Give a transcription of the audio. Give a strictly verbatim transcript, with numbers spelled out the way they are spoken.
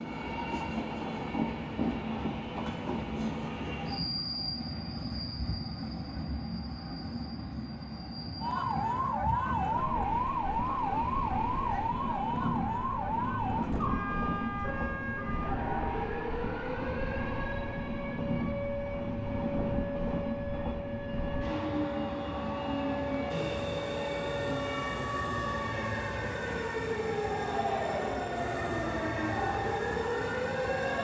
(no speech)